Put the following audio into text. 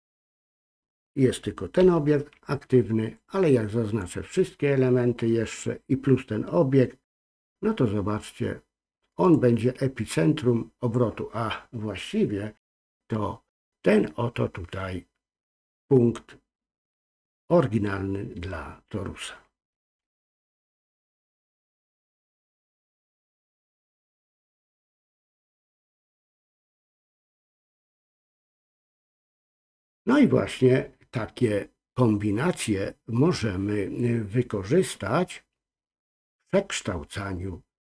jest tylko ten obiekt aktywny, ale jak zaznaczę wszystkie elementy jeszcze i plus ten obiekt, no to zobaczcie, on będzie epicentrum obrotu, a właściwie to ten oto tutaj punkt oryginalny dla torusa. No i właśnie takie kombinacje możemy wykorzystać w przekształcaniu